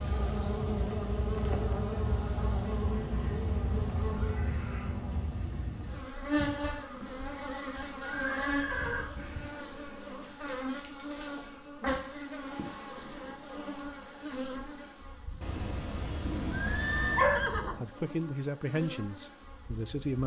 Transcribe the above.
had quickened his apprehensions of the city of